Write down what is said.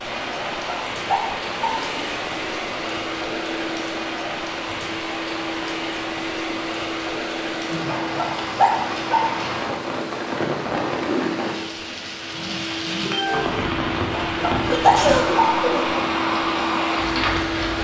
(no speech)